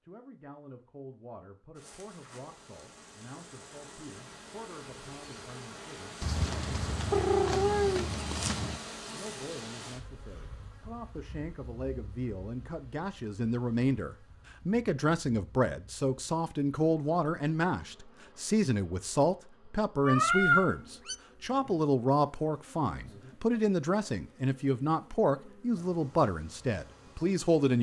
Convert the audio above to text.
To every gallon of cold water, put a quart of rock salt, an ounce of saltpeter, quarter of a pound of brown sugar. No boiling is necessary. Cut off the shank of a leg of veal and cut gashes in the remainder. Make a dressing of bread, soaked soft in cold water and mashed. Season it with salt, pepper, and sweet herbs. Chop a little raw pork fine. Put it in the dressing, and if you have not pork, use a little butter instead. Please hold it in